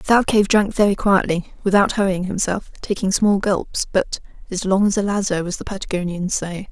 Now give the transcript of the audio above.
Thalcave drank very quietly, without hurrying himself, taking small gulps, but as long as a lazo, as the Patagonians say.